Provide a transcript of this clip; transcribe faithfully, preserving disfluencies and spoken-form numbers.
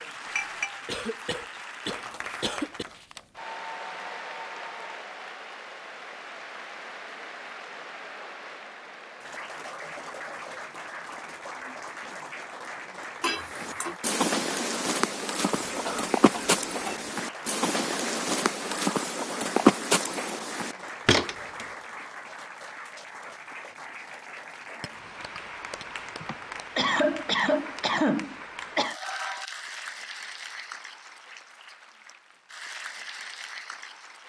(no speech)